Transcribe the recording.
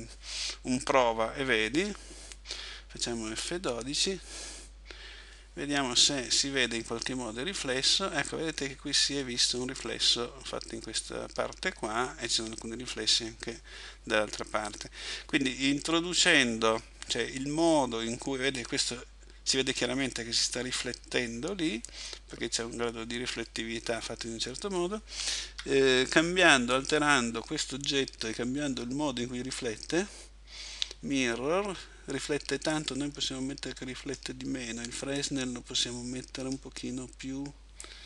un prova e vedi, facciamo F12, vediamo se si vede in qualche modo il riflesso. Ecco, vedete che qui si è visto un riflesso fatto in questa parte qua e ci sono alcuni riflessi anche dall'altra parte. Quindi introducendo, cioè il modo in cui, vedete, questo si vede chiaramente che si sta riflettendo lì perché c'è un grado di riflettività fatto in un certo modo, cambiando, alterando questo oggetto e cambiando il modo in cui riflette, mirror, riflette tanto, noi possiamo mettere che riflette di meno, il Fresnel lo possiamo mettere un pochino più